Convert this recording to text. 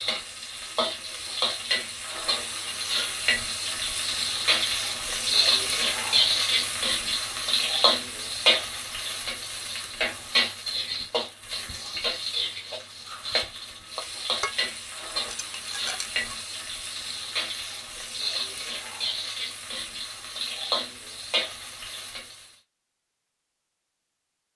(no speech)